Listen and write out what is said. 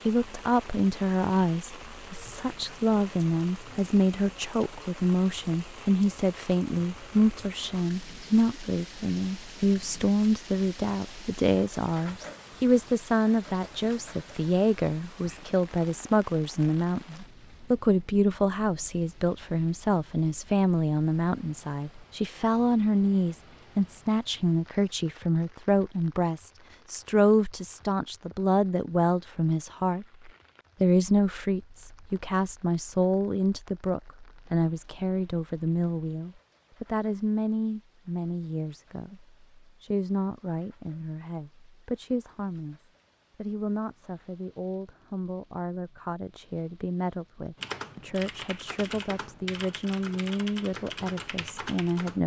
He looked up into her eyes with such love in them as made her choke with emotion, and he said faintly, "Mütterchen, do not grieve for me. We have stormed the redoubt. The day is ours." He was the son of that Joseph, the Jäger, who was killed by the smugglers in the mountain. "Look what a beautiful house he has built for himself and his family on the mountain side." She fell on her knees, and snatching the kerchief from her throat and breast, strove to staunch the blood that welled from his heart. "There is no Fritz. You cast my soul into the brook, and I was carried over the mill wheel. But that is many, many years ago. She is not right in her head, but she is harmless. But he will not suffer the old, humble Arler cottage here to be meddled with." The church had shriveled up to the original mean little edifice Anna had